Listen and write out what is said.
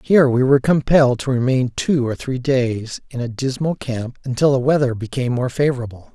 Here we were compelled to remain 2 or 3 days in a dismal camp until the weather became more favorable.